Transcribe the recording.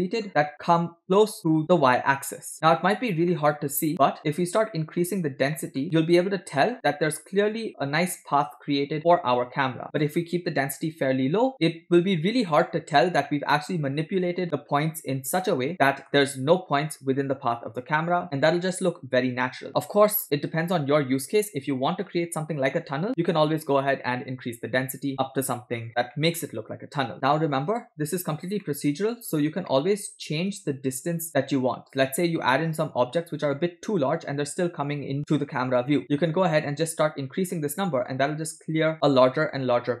that come close to the y-axis. Now it might be really hard to see, but if we start increasing the density, you'll be able to tell that there's clearly a nice path created for our camera. But if we keep the density fairly low, it will be really hard to tell that we've actually manipulated the points in such a way that there's no points within the path of the camera, and that'll just look very natural. Of course, it depends on your use case. If you want to create something like a tunnel, you can always go ahead and increase the density up to something that makes it look like a tunnel. Now remember, this is completely procedural, so you can always change the distance that you want. Let's say you add in some objects which are a bit too large and they're still coming into the camera view. You can go ahead and just start increasing this number, and that'll just clear a larger and larger